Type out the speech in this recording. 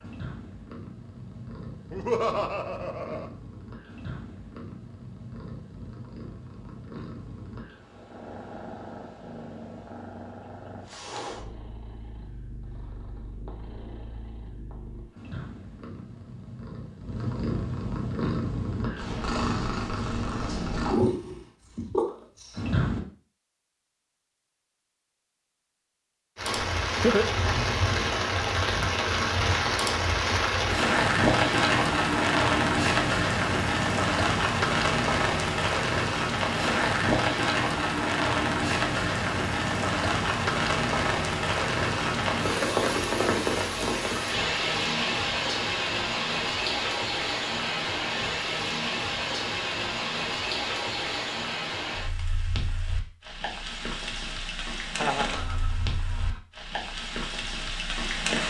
(no speech)